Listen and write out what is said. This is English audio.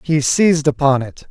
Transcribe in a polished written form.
He seized upon it.